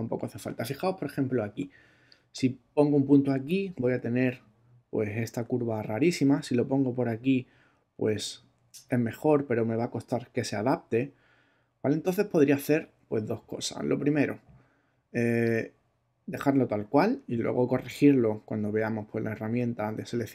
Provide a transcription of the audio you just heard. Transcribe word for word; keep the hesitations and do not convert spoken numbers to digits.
tampoco hace falta. Fijaos, por ejemplo, aquí. Si pongo un punto aquí, voy a tener pues esta curva rarísima. Si lo pongo por aquí, pues es mejor, pero me va a costar que se adapte. ¿Vale? Entonces podría hacer pues dos cosas. Lo primero, eh, dejarlo tal cual y luego corregirlo cuando veamos pues la herramienta de selección